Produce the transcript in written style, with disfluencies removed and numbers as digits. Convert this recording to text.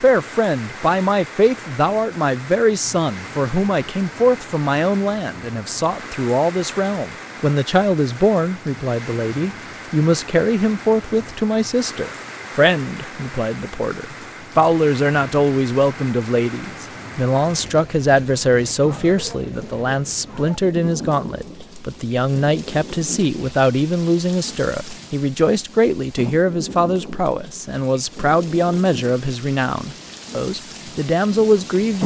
Fair friend, by my faith thou art my very son, for whom I came forth from my own land, and have sought through all this realm. When the child is born, replied the lady, you must carry him forthwith to my sister. Friend, replied the porter, fowlers are not always welcomed of ladies. Milon struck his adversary so fiercely that the lance splintered in his gauntlet, but the young knight kept his seat without even losing a stirrup. He rejoiced greatly to hear of his father's prowess, and was proud beyond measure of his renown. The damsel was grieved